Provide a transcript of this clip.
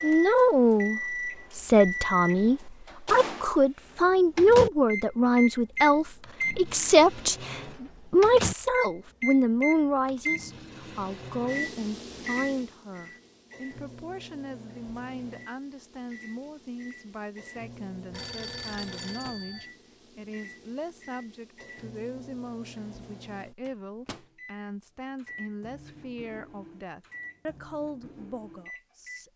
"No," said Tommy. "I could find no word that rhymes with elf except myself. When the moon rises, I'll go and find her." In proportion as the mind understands more things by the second and third kind of knowledge, it is less subject to those emotions which are evil and stands in less fear of death. They're called boggarts,